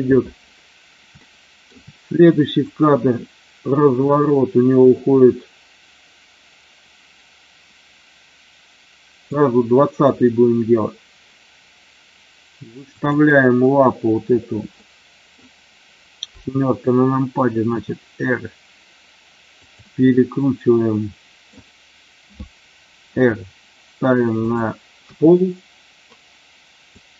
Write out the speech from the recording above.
идет следующий кадр, разворот, у него уходит сразу 20-й будем делать. Выставляем лапу вот эту, семерка на нампаде, значит R, перекручиваем R, ставим на пол